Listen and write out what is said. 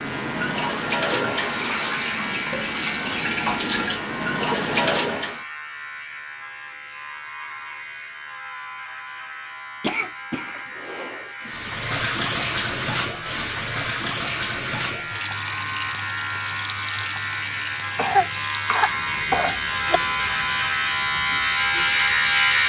(no speech)